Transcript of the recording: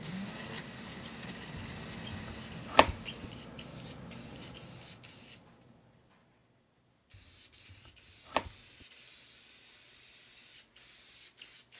(no speech)